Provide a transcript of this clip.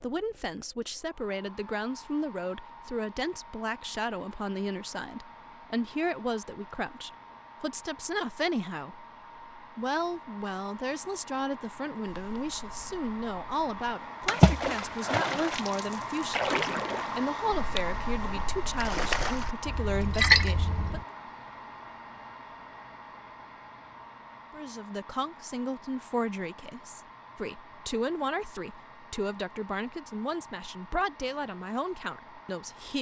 The wooden fence which separated the grounds from the road threw a dense black shadow upon the inner side, and here it was that we crouched. Footsteps enough, anyhow. Well, there's Lestrade at the front window, and we shall soon know all about it. Plaster cast was not worth more than a few shillings, and the whole affair appeared to be too childish for any particular investigation. But members of the Conk-Singleton forgery case. 3. 2 and 1 are 3. 2 of Dr. Barnicot's and 1 smashed in broad daylight on my own counter. Knows he